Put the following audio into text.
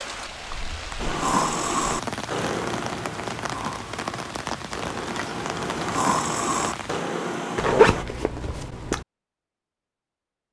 (no speech)